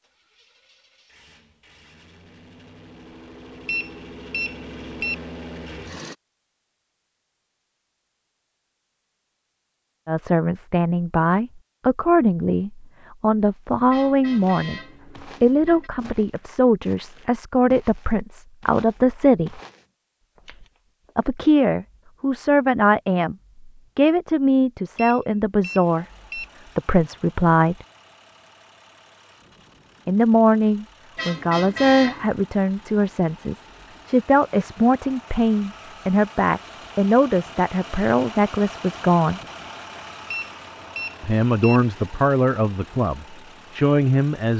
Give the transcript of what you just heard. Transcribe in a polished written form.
A servant standing by. Accordingly, on the following morning, a little company of soldiers escorted the Prince out of the city. "A fakir, whose servant I am, gave it to me to sell in the bazaar," the Prince replied. In the morning, when Gulizar had returned to her senses, she felt a smarting pain in her back and noticed that her pearl necklace was gone. Him adorns the parlor of the club, showing him as